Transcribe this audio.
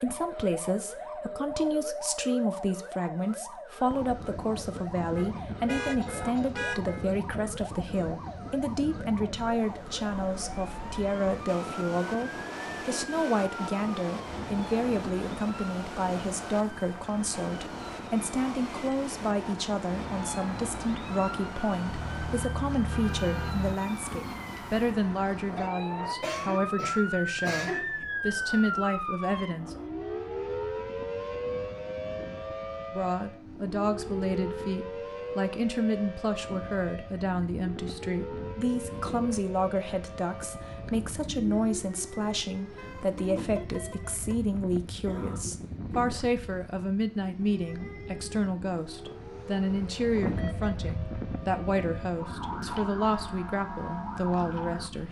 In some places, a continuous stream of these fragments followed up the course of a valley and even extended to the very crest of the hill. In the deep and retired channels of Tierra del Fuego, the snow-white gander, invariably accompanied by his darker consort, and standing close by each other on some distant rocky point, is a common feature in the landscape. Better than larger values, however true their show, this timid life of evidence brought a dog's belated feet, like intermittent plush were heard adown the empty street. These clumsy loggerhead ducks make such a noise and splashing that the effect is exceedingly curious. Far safer of a midnight meeting, external ghost, than an interior confronting that whiter host. It's for the lost we grapple, though all the rest are